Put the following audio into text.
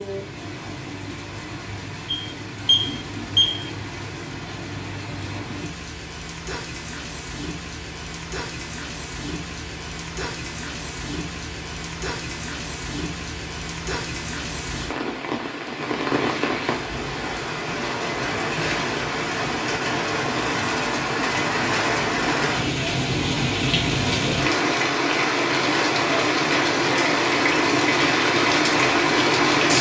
(no speech)